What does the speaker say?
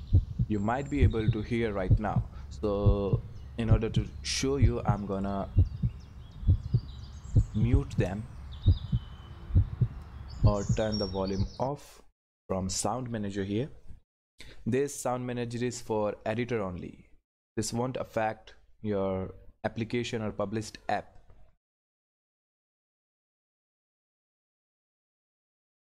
you might be able to hear right now. So in order to show you, I'm gonna mute them or turn the volume off from Sound Manager here. This Sound Manager is for editor only. This won't affect your application or published app.